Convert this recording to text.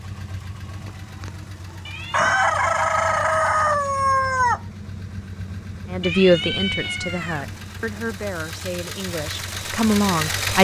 And a view of the entrance to the hut. Heard her bearer say in English, "Come along."